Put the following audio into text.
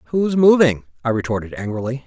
"Who's moving?" I retorted angrily.